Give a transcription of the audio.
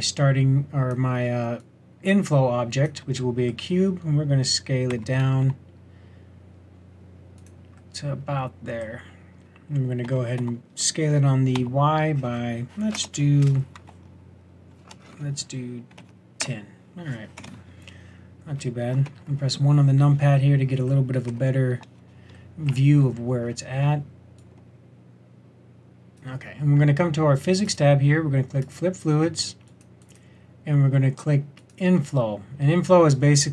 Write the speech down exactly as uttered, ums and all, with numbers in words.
starting or my uh, inflow object, which will be a cube, and we're going to scale it down to about there. And we're going to go ahead and scale it on the Y by, let's do, let's do ten. All right, not too bad. I'm press one on the numpad here to get a little bit of a better view of where it's at. Okay, and we're going to come to our physics tab here. We're going to click flip fluids, and we're going to click inflow. And inflow is basically